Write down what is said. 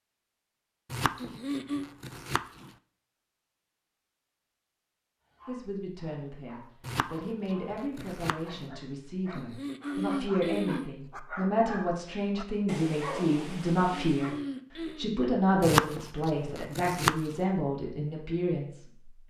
This would return with him, but he made every preparation to receive him. Do not fear anything. No matter what strange things you may see, do not fear. She put another in its place that exactly resembled it in appearance.